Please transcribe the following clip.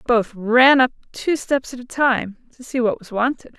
Both ran up 2 steps at a time to see what was wanted.